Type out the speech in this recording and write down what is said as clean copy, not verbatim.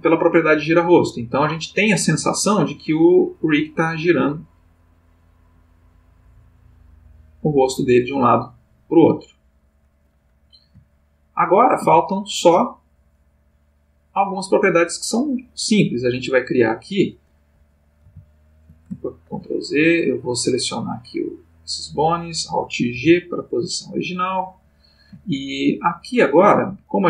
pela propriedade gira-rosto. Então a gente tem a sensação de que o Rick está girando o rosto dele de um lado para o outro. Agora faltam só algumas propriedades que são simples. A gente vai criar aqui, Ctrl Z, eu vou selecionar aqui esses bones, Alt G para a posição original. E aqui agora, como